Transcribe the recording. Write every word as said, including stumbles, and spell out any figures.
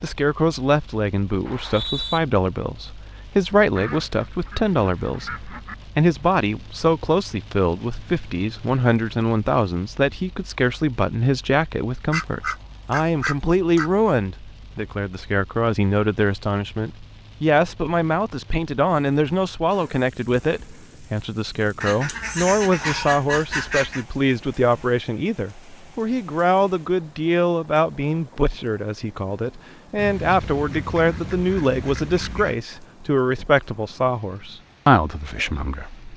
The Scarecrow's left leg and boot were stuffed with five dollar bills. His right leg was stuffed with ten dollar bills. And his body so closely filled with fifties, one hundreds, and one thousands that he could scarcely button his jacket with comfort. "I am completely ruined," declared the Scarecrow as he noted their astonishment. "Yes, but my mouth is painted on, and there's no swallow connected with it," answered the Scarecrow. Nor was the Sawhorse especially pleased with the operation either, for he growled a good deal about being butchered, as he called it, and afterward declared that the new leg was a disgrace to a respectable Sawhorse. "I'll to the fishmonger,"